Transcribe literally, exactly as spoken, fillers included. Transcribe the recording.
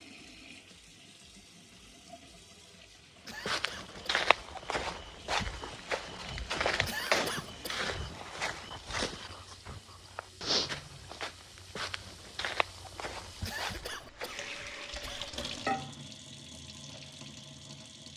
(no speech)